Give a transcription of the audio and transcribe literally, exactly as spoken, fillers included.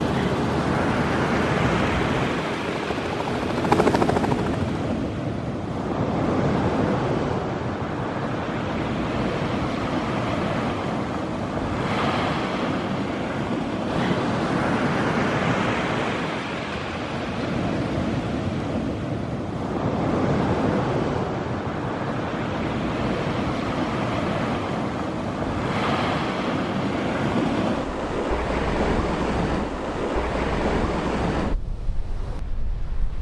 (no speech)